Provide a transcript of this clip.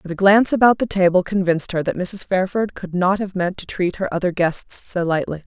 But a glance about the table convinced her that Mrs. Fairford could not have meant to treat her other guests so lightly.